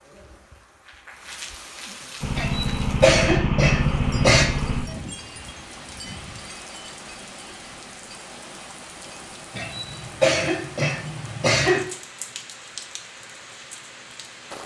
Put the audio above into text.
(no speech)